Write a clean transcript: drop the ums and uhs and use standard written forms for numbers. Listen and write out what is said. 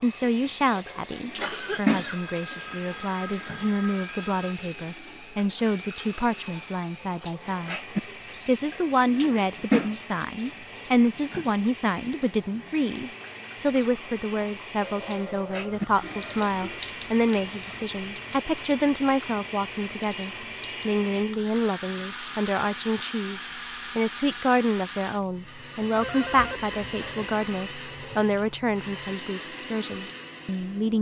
"And so you shall, Tabby," her husband graciously replied, as he removed the blotting paper, and showed the two parchments lying side by side. "This is the one he read but didn't sign, and this is the one he signed but didn't read." Toby whispered the words several times over, with a thoughtful smile, and then made her decision. I pictured them to myself walking together, lingeringly and lovingly, under arching trees, in a sweet garden of their own, and welcomed back by their faithful gardener, on their return from some brief excursion, leading